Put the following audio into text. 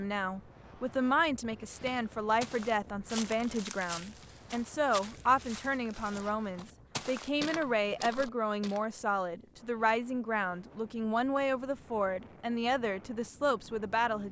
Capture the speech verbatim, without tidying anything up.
now, with a mind to make a stand for life or death on some vantage ground. And so, often turning upon the Romans, they came in array ever growing more solid, to the rising ground, looking one way over the ford, and the other to the slopes where the battle had